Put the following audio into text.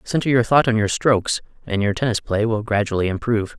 Center your thought on your strokes, and your tennis play will gradually improve.